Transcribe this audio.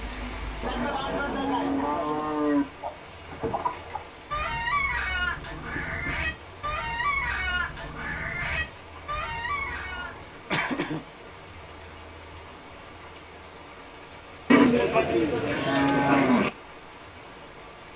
(no speech)